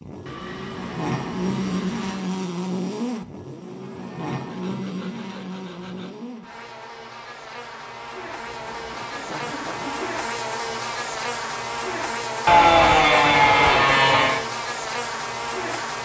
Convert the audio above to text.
(no speech)